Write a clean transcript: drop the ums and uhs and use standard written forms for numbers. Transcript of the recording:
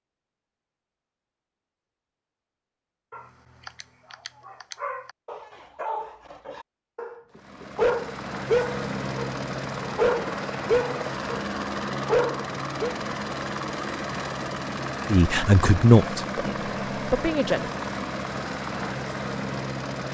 And could not. Stop being a gent.